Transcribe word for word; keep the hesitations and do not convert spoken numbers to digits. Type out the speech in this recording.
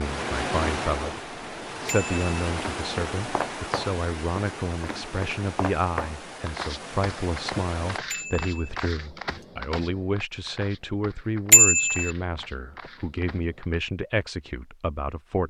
My fine fellow, said the unknown to the servant, with so ironical an expression of the eye, and so frightful a smile, that he withdrew. I only wish to say two or three words to your master, who gave me a commission to execute about a fortnight.